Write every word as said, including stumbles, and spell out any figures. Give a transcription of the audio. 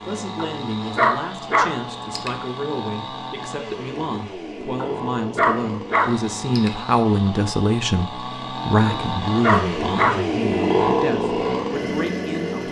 Pleasant Landing was the last chance to strike a railway, except at Milan, twelve miles below. It was a scene of howling desolation, rack and ruin, bomb, death.